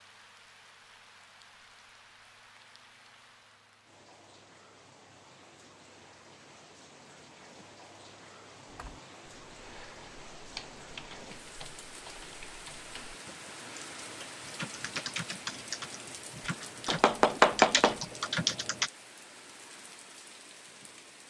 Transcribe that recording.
(no speech)